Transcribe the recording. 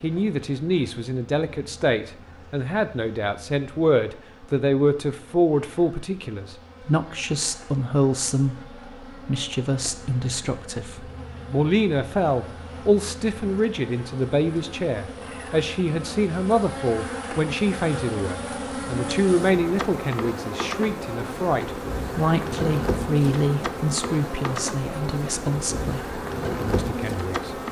He knew that his niece was in a delicate state, and had no doubt sent word that they were to forward full particulars. Noxious, unwholesome, mischievous and destructive. Morlina fell, all stiff and rigid, into the baby's chair, as she had seen her mother fall when she fainted away, and the two remaining little Kenwigses shrieked in affright. Lightly, freely, unscrupulously and irresponsibly, Mr. Kenwiggs.